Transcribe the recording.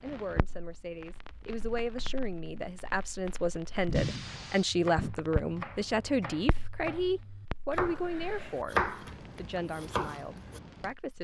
In a word, said Mercedes, it was a way of assuring me that his abstinence was intended, and she left the room. The Chateau d'If? Cried he. What are we going there for? The gendarme smiled. Breakfast